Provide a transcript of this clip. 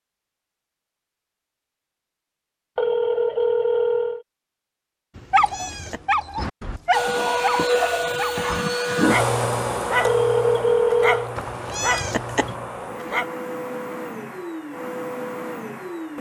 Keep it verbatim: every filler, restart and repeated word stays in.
(no speech)